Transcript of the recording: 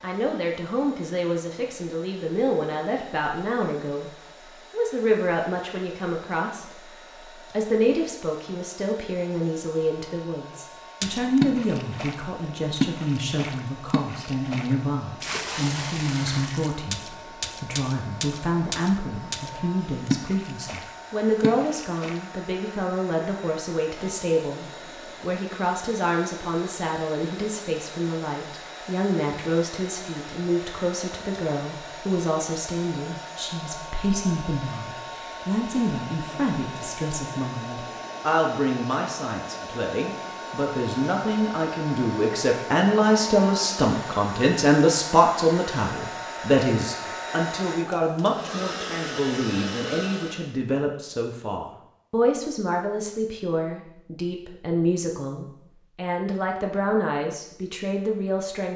I know they're to home 'cause they was a-fixin' to leave the mill when I left 'bout an hour ago. Was the river out much when you come across?" As the native spoke, he was still peering uneasily into the woods. Returning to the yard, he caught a gesture from the shelter of a car standing nearby and recognized McGorty, the driver who found the Emperor a few days previously. When the girl was gone, the big fellow led the horse away to the stable, where he crossed his arms upon the saddle and hid his face from the light. Young Nat rose to his feet and moved closer to the girl, who was also standing. She was pacing up and down, glancing about in frantic distress of mind. "I'll bring my side to play, but there's nothing I can do except analyze Stella's stomach contents and the spots on the towel. That is, until we've got a much more tangible lead than any which had developed so far." The voice was marvelously pure, deep, and musical, and, like the brown eyes, betrayed the real strength